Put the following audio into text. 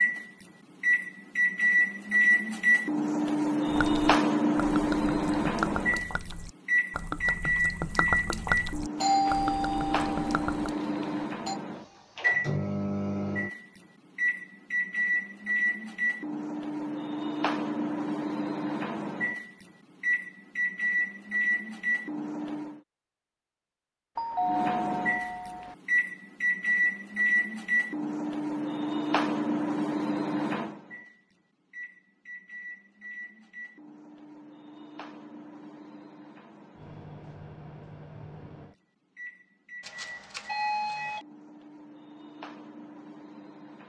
(no speech)